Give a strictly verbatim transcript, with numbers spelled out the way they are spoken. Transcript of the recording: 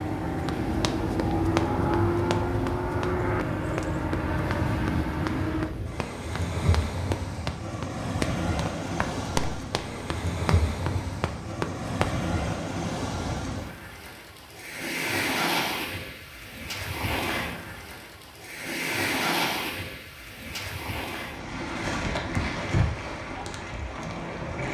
(no speech)